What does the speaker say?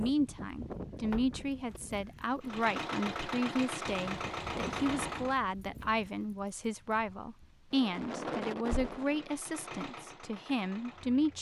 Meantime, Dmitri had said outright on the previous day that he was glad that Ivan was his rival, and that it was a great assistance to him, Dmitri,